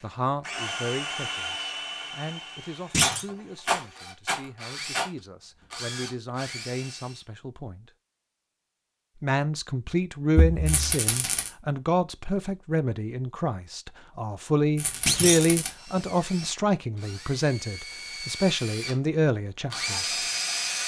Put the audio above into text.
The heart is very treacherous, and it is often truly astonishing to see how it deceives us when we desire to gain some special point. Man's complete ruin in sin and God's perfect remedy in Christ are fully, clearly, and often strikingly presented, especially in the earlier chapters.